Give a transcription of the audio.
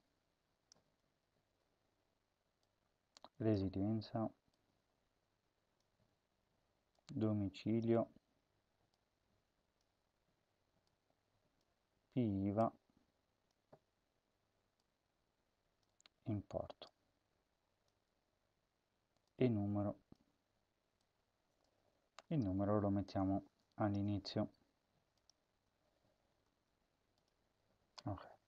residenza, domicilio, PIVA, importo e il numero lo mettiamo all'inizio. Ok,